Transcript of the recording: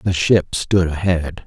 The ship stood ahead.